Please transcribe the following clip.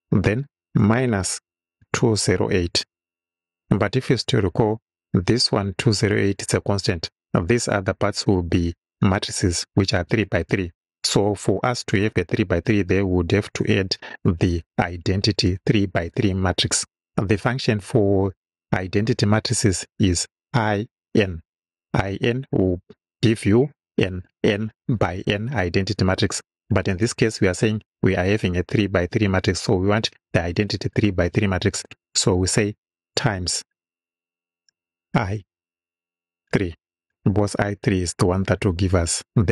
then minus 208. But if you still recall, this one 208 is a constant. These other parts will be matrices which are 3 by 3. So for us to have a 3 by 3, they would have to add the identity 3 by 3 matrix. The function for identity matrices is IN. IN will give you an n by n identity matrix. But in this case, we are saying we are having a 3 by 3 matrix. So we want the identity 3 by 3 matrix. So we say times I3. Both I3 is the one that will give us the